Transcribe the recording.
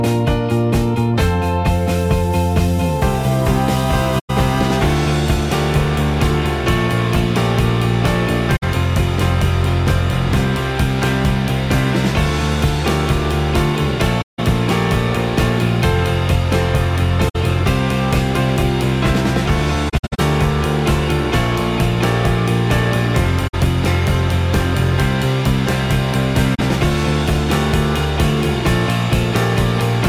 (no speech)